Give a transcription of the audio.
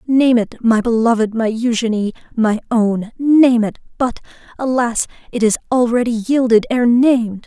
Name it, my beloved, my Eugenie, my own, name it, but, alas, it is already yielded ere named.